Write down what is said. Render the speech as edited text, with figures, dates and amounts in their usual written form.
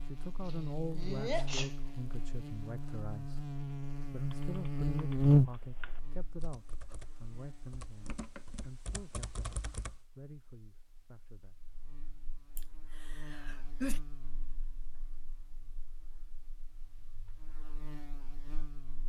She took out an old black silk handkerchief and wiped her eyes, but instead of putting it in her pocket, kept it out, and wiped them again, and still kept it out, ready for use after that.